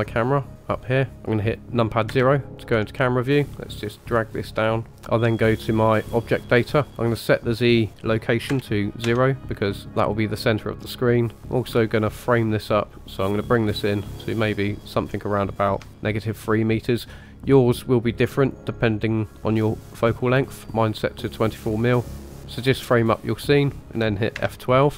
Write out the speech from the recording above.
my camera up here. I'm going to hit numpad 0 to go into camera view. Let's just drag this down. I'll then go to my object data. I'm going to set the Z location to 0 because that will be the center of the screen. Also going to frame this up, so I'm going to bring this in to maybe something around about -3 meters. Yours will be different depending on your focal length. Mine's set to 24mm. So just frame up your scene and then hit F12.